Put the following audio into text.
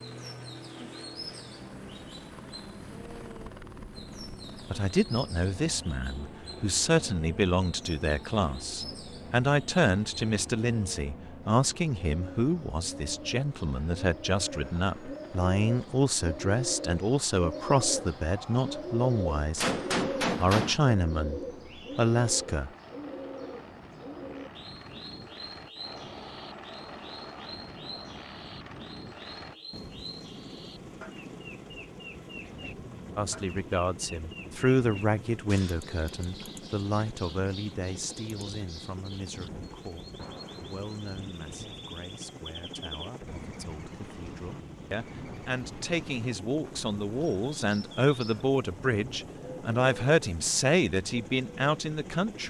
But I did not know this man, who certainly belonged to their class, and I turned to Mr. Lindsay, asking him who was this gentleman that had just ridden up, lying also dressed and also across the bed, not longwise, are a Chinaman, a Lascar. Ghastly regards him. Through the ragged window curtain, the light of early day steals in from a miserable court, the well-known massive grey square tower of its old cathedral, and taking his walks on the walls and over the border bridge, and I've heard him say that he'd been out in the country